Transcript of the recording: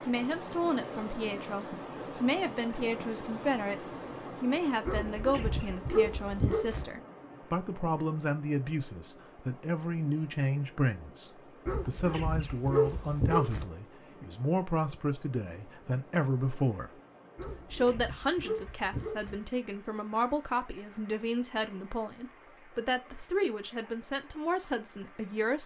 He may have stolen it from Pietro. He may have been Pietro's confederate. He may have been the go-between of Pietro and his sister. About the problems and the abuses that every new change brings, the civilized world undoubtedly is more prosperous today than ever before. Showed that hundreds of casts had been taken from a marble copy of Devine's Head of Napoleon, but that the 3 which had been sent to Morse Hudson a year or